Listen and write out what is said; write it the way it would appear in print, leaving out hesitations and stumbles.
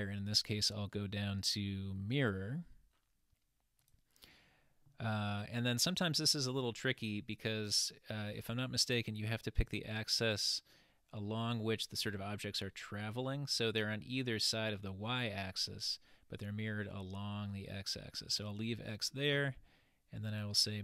In this case, I'll go down to mirror. And then sometimes this is a little tricky because if I'm not mistaken, you have to pick the axis along which the sort of objects are traveling. So they're on either side of the y-axis, but they're mirrored along the x-axis. So I'll leave x there, and then I will say